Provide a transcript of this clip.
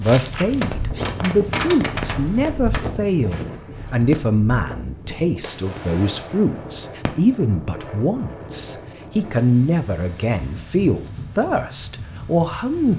First aid, the fruits never fail, and if a man taste of those fruits, even but once, he can never again feel thirst or hunger.